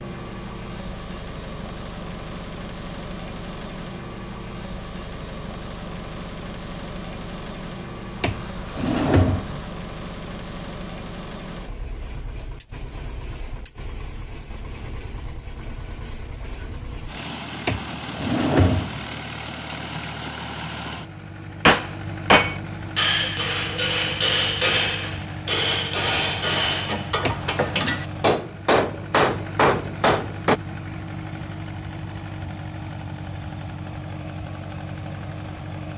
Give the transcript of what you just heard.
(no speech)